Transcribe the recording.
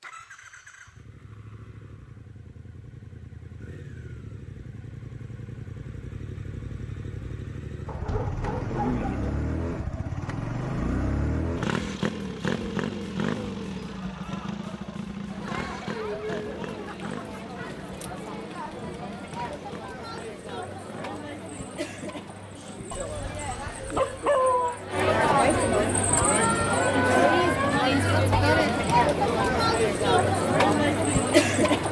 (no speech)